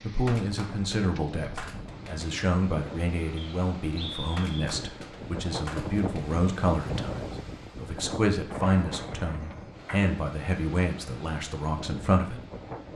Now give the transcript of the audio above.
The pool is of considerable depth, as is shown by the radiating, well-beating foam and mist, which is of a beautiful rose color at times, of exquisite fineness of tone, and by the heavy waves that lash the rocks in front of it.